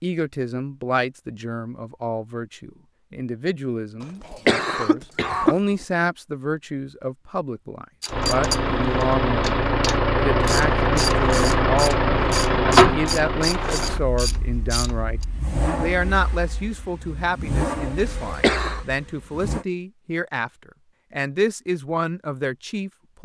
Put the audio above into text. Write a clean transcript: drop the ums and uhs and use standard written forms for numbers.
Egotism blights the germ of all virtue. Individualism, at first, only saps the virtues of public life, but in the long run, it attacks and destroys all life, and is at length absorbed in downright. They are not less useful to happiness in this life than to felicity hereafter, and this is one of their chief